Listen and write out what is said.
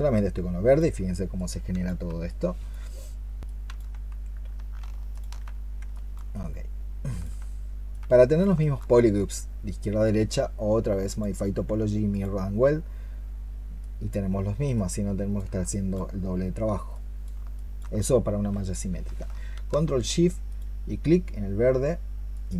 Solamente estoy con lo verde y fíjense cómo se genera todo esto. Okay. Para tener los mismos polygroups de izquierda a derecha, otra vez Modify Topology, Mirror and Weld, y tenemos los mismos, así no tenemos que estar haciendo el doble de trabajo. Eso para una malla simétrica. Control Shift y clic en el verde y